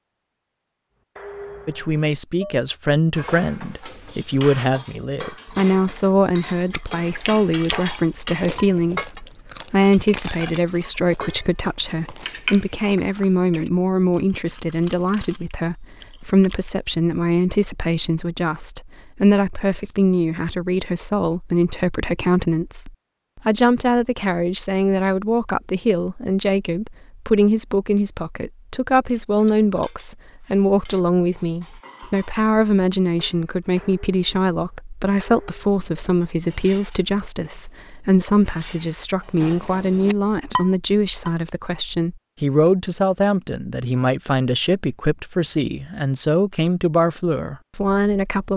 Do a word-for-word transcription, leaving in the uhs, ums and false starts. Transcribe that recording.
which we may speak as friend to friend, if you would have me live. I now saw and heard the play solely with reference to her feelings. I anticipated every stroke which could touch her, and became every moment more and more interested and delighted with her, from the perception that my anticipations were just, and that I perfectly knew how to read her soul and interpret her countenance. I jumped out of the carriage, saying that I would walk up the hill, and Jacob, putting his book in his pocket, took up his well-known box, and walked along with me. No power of imagination could make me pity Shylock, but I felt the force of some of his appeals to justice, and some passages struck me in quite a new light on the Jewish side of the question. He rode to Southampton that he might find a ship equipped for sea, and so came to Barfleur. Wine and a couple of